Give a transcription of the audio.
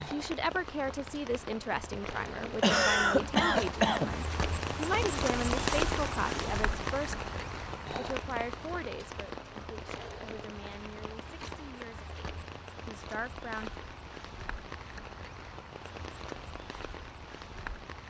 If you should ever care to see this interesting primer, which is finally 10 pages long, you might examine this faithful copy of its first book, which required 4 days for its completion, and was a man nearly 60 years of age, whose dark brown hair